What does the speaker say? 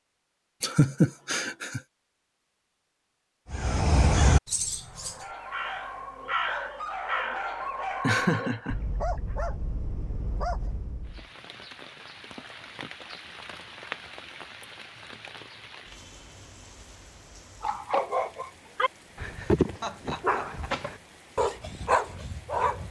(no speech)